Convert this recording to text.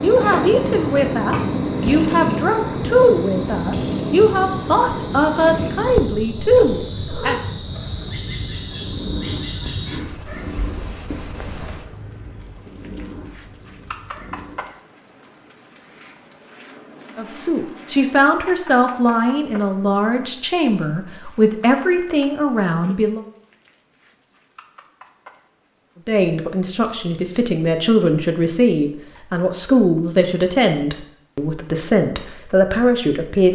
You have eaten with us, you have drunk too with us, you have thought of us kindly too, and of soup. She found herself lying in a large chamber with everything around ordained what instruction it is fitting their children should receive, and what schools they should attend. With the descent that the parachute appeared